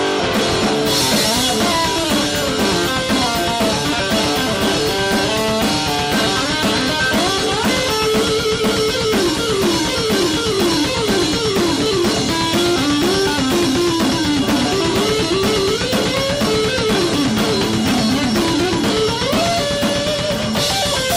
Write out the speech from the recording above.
(no speech)